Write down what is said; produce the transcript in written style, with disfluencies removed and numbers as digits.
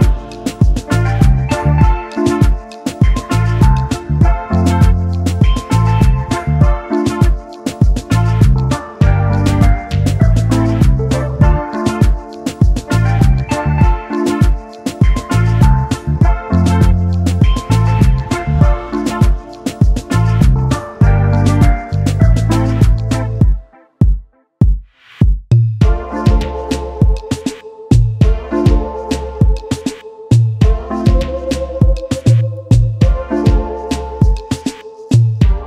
(no speech)